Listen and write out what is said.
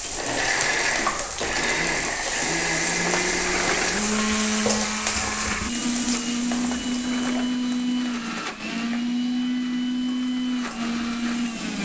(no speech)